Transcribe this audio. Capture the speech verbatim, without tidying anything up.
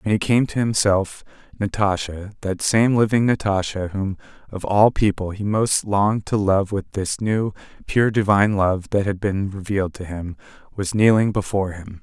And he came to himself Natasha, that same living Natasha, whom of all people he most longed to love with this new, pure divine love that had been revealed to him, was kneeling before him.